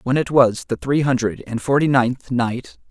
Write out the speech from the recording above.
when it was the 349th night,